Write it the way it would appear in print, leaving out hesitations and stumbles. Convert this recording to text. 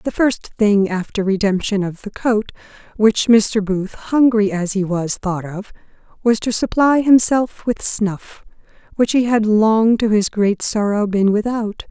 The first thing after redemption of the coat, which Mr. Booth, hungry as he was, thought of, was to supply himself with snuff, which he had long to his great sorrow been without,